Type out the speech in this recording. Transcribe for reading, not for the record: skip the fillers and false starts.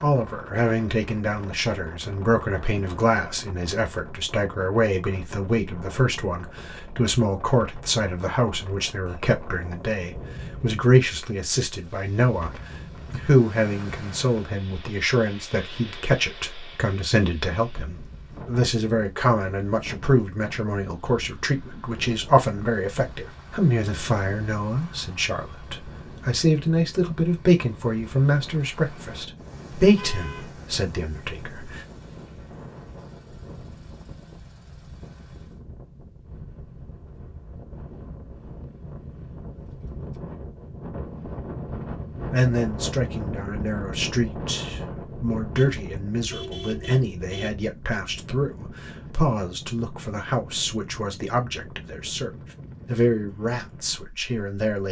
Oliver, having taken down the shutters and broken a pane of glass in his effort to stagger away beneath the weight of the first one to a small court at the side of the house in which they were kept during the day, was graciously assisted by Noah, who, having consoled him with the assurance that he'd catch it, condescended to help him. This is a very common and much approved matrimonial course of treatment, which is often very effective. "Come near the fire, Noah," said Charlotte. "I saved a nice little bit of bacon for you from Master's breakfast." "Baked him," said the undertaker. And then, striking down a narrow street, more dirty and miserable than any they had yet passed through, paused to look for the house which was the object of their search. The very rats which here and there lay